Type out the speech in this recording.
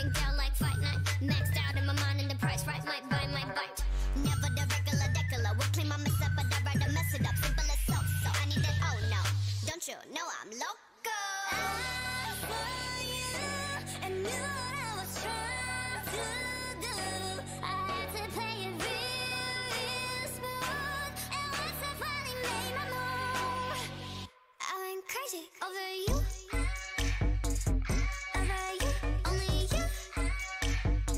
Down like Fight Night, maxed out in my mind and the price right. Might buy my bite. Never the regular decular. Would claim I mess up, but I'd rather mess it up. Simple as so I need that. Oh no, don't you know I'm loco? I for you and knew what I was trying to do. I had to play it real smooth. And once I finally made my move, I went crazy over you.